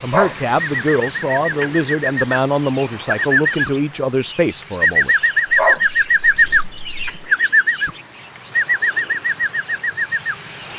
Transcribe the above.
From her cab, the girl saw the lizard and the man on the motorcycle look into each other's face for a moment.